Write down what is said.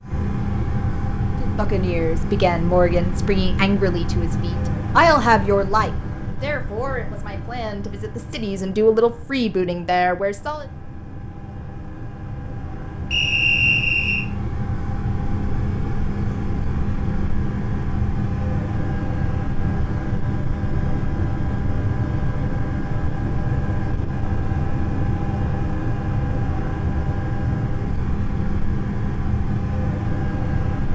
Buccaneers, began Morgan, springing angrily to his feet. I'll have your life. Therefore, it was my plan to visit the cities and do a little freebooting there, where solid...